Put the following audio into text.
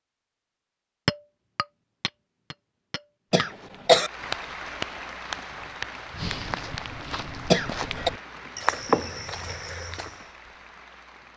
(no speech)